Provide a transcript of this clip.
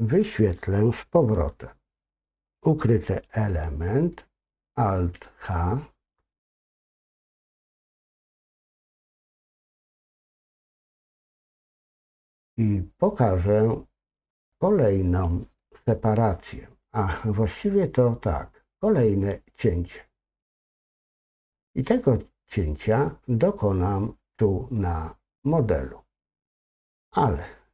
wyświetlę z powrotem. Ukryty element, Alt-H, i pokażę kolejną separację, a właściwie to tak, kolejne cięcie. I tego cięcia dokonam tu na modelu. Ale